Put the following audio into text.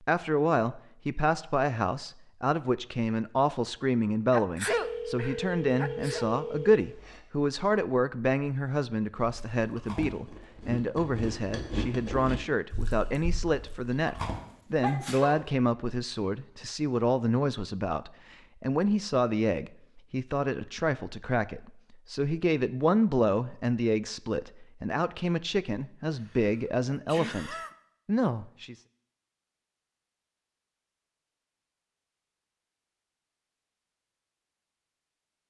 After a while, he passed by a house, out of which came an awful screaming and bellowing. So he turned in and saw a goody, who was hard at work banging her husband across the head with a beetle, and over his head she had drawn a shirt without any slit for the neck. Then the lad came up with his sword to see what all the noise was about, and when he saw the egg, he thought it a trifle to crack it. So he gave it one blow, and the egg split, and out came a chicken as big as an elephant. "No," she said.